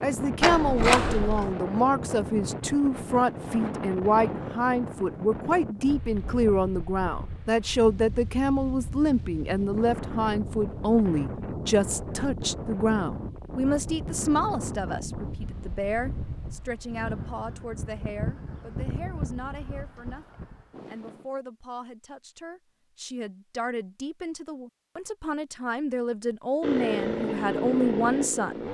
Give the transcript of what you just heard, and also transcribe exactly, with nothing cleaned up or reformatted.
As the camel walked along, the marks of his two front feet and right hind foot were quite deep and clear on the ground. That showed that the camel was limping and the left hind foot only just touched the ground. "We must eat the smallest of us," repeated the bear, stretching out a paw towards the hare. But the hare was not a hare for nothing, and before the paw had touched her, she had darted deep into the water. Once upon a time there lived an old man who had only one son.